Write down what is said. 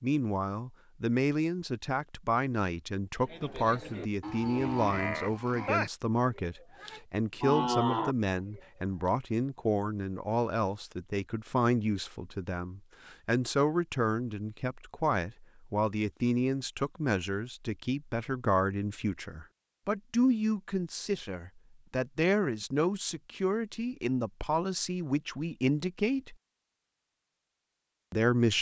Meanwhile, the Malians attacked by night and took the part of the Athenian lines over against the market, and killed some of the men, and brought in corn and all else that they could find useful to them, and so returned and kept quiet, while the Athenians took measures to keep better guard in future. But do you consider that there is no security in the policy which we indicate? Their mission